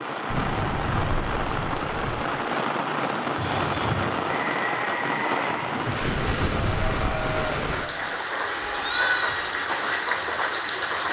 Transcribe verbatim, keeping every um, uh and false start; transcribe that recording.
(no speech)